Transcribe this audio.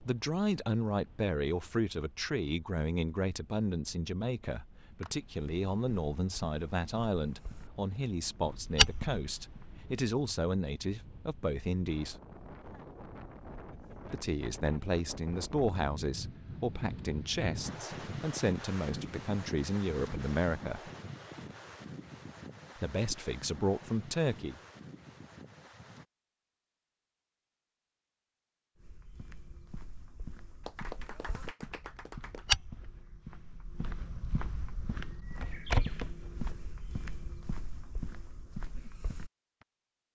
The dried unripe berry or fruit of a tree growing in great abundance in Jamaica, particularly on the northern side of that island, on hilly spots near the coast. It is also a native of both Indies. The tea is then placed in the storehouses, or packed in chests, and sent to most of the countries in Europe and America. The best figs are brought from Turkey.